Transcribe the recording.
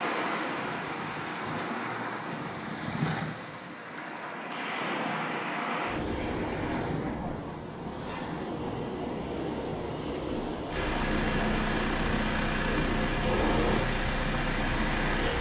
(no speech)